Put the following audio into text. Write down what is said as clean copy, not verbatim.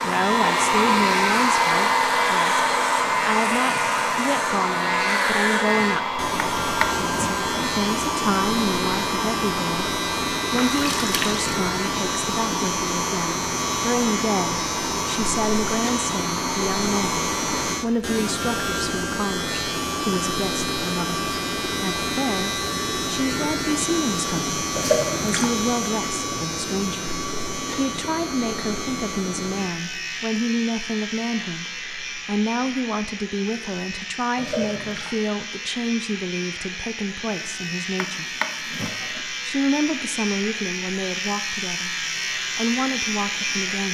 No, I've stayed here in Lansford. Yes. I have not yet gone around, but I am growing up. There is a time in the life of every boy when he for the first time takes the battlefield again. During the day, she sat in the grandstand with a young man, one of the instructors from the college. He was a guest of her mother. At the fair, she was glad to be seen in his company, as he was well dressed like a stranger. He had tried to make her think of him as a man when he knew nothing of manhood, and now he wanted to be with her and to try to make her feel the change he believed had taken place in his nature. She remembered the summer evening when they had walked together, and wanted to walk with him again.